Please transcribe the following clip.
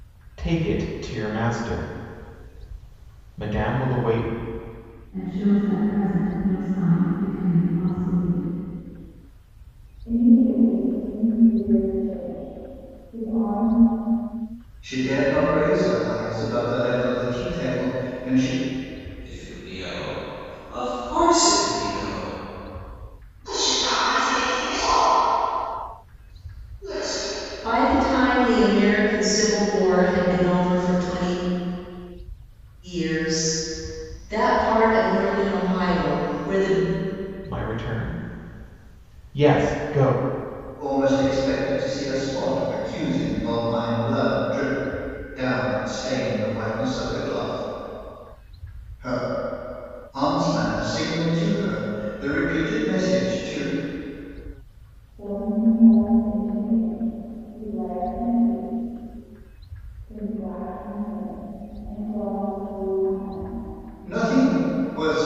Take it to your master. Madame will await. And shows that present no sign of becoming obsolete. She dared not raise her eyes above the level of the tea table, and she... If it be yellow, of course it will be yellow. 不是打开这个介绍。Let's get... By the time the American Civil War had been over for 20 years, that part of northern Ohio where the... My return. Yes, go. Almost expected to see a spot of accusing bovine blood drip down and stain the whiteness of the cloth. Her aunt's manner signaled to her the repeated message to... Nothing was